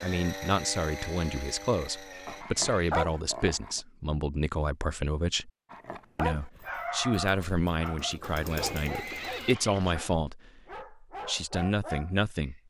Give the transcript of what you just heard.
I mean, not sorry to lend you his clothes, but sorry about all this business, mumbled Nikolai Parfenovich. No, she was out of her mind when she cried last night. It's all my fault. She's done nothing.